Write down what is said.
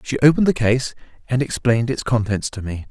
She opened the case and explained its contents to me.